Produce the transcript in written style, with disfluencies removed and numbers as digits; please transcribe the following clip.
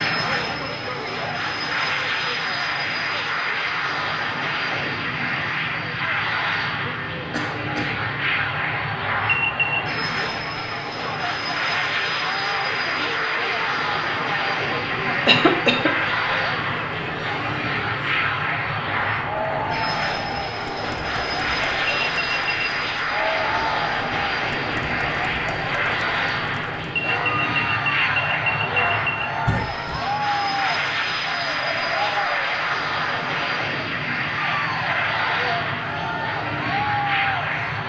(no speech)